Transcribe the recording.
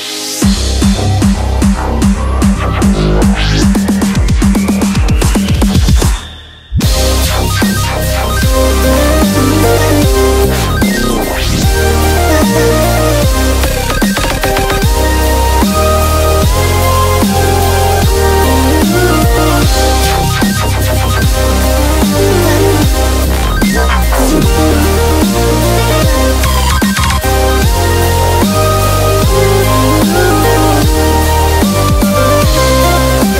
(no speech)